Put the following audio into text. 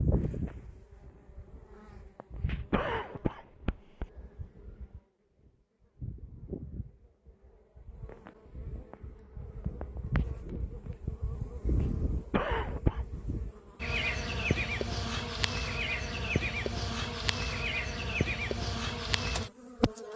(no speech)